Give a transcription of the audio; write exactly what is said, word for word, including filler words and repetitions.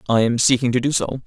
I am seeking to do so.